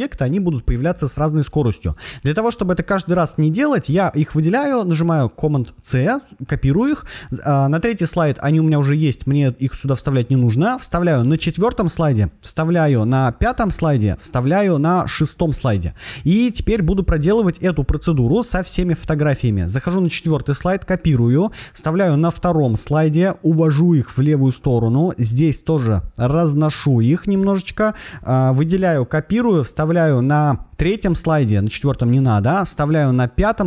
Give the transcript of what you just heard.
они будут появляться с разной скоростью. Для того, чтобы это каждый раз не делать, я их выделяю, нажимаю Command-C, копирую их. На третий слайд они у меня уже есть, мне их сюда вставлять не нужно. Вставляю на 4-м слайде, вставляю на 5-м слайде, вставляю на 6-м слайде. И теперь буду проделывать эту процедуру со всеми фотографиями. Захожу на 4-й слайд, копирую, вставляю на 2-м слайде, увожу их в левую сторону. Здесь тоже разношу их немножечко, выделяю, копирую, вставляю на 3-м слайде, на 4-м не надо, вставляю на 5-м